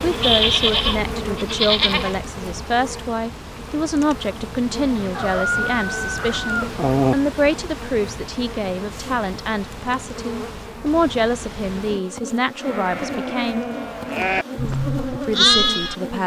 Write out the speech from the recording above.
With those who were connected with the children of Alexis's first wife, he was an object of continual jealousy and suspicion, and the greater the proofs that he gave of talent and capacity, the more jealous of him these, his natural rivals, became. Through the city to the palace.